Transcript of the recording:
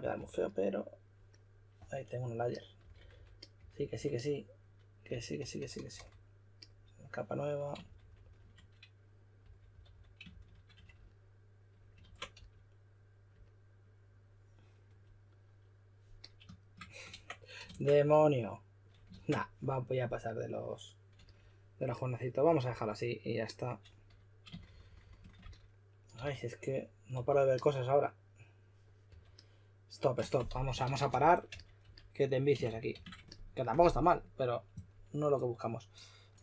Me da muy feo, pero ahí tengo un layer. Sí, que sí, que sí. Que sí, que sí, que sí, que sí. Capa nueva. ¡Demonio! Nah, voy a pasar de los jueguecitos. Vamos a dejarlo así y ya está. Ay, es que no paro de ver cosas ahora. Stop, stop. Vamos a parar. Que te envicias aquí. Que tampoco está mal, pero no es lo que buscamos.